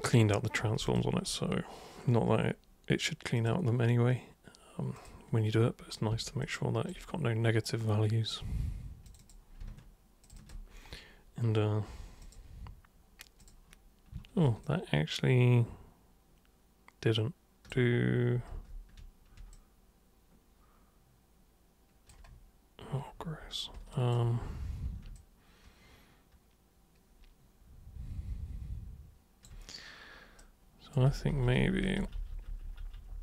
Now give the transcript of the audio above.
cleaned out the transforms on it, so not that it should clean out them anyway when you do it, but it's nice to make sure that you've got no negative values. And oh, that actually didn't do. Oh, gross. So I think maybe